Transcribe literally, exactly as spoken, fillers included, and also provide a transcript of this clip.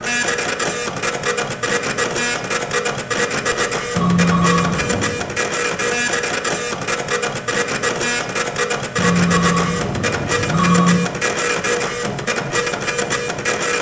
(no speech)